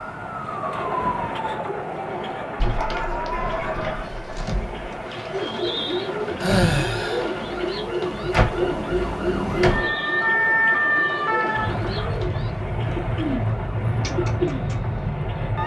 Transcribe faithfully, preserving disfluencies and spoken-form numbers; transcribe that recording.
(no speech)